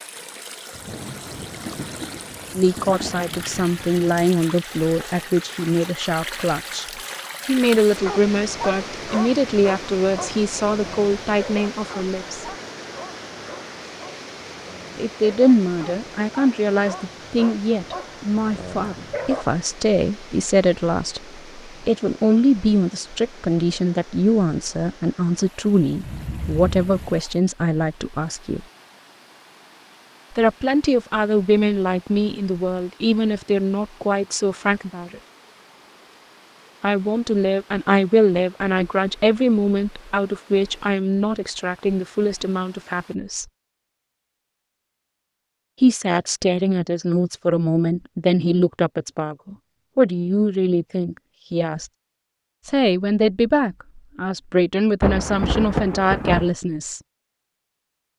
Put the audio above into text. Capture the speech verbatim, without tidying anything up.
Lee caught sight of something lying on the floor, at which he made a sharp clutch. He made a little grimace, but immediately afterwards he saw the cold tightening of her lips. If they didn't murder, I can't realize the thing yet. My father. If I stay, he said at last, it will only be on the strict condition that you answer, and answer truly, whatever questions I like to ask you. There are plenty of other women like me in the world, even if they're not quite so frank about it. I want to live, and I will live, and I grudge every moment out of which I am not extracting the fullest amount of happiness. He sat staring at his notes for a moment, then he looked up at Spargo. What do you really think? He asked. Say, when they'd be back? Asked Brayton with an assumption of entire carelessness.